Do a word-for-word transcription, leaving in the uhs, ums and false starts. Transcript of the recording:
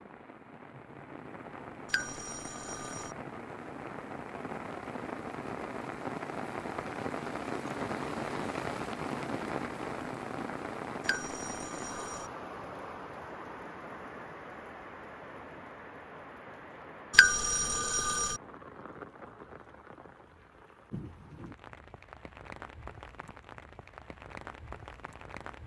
(no speech)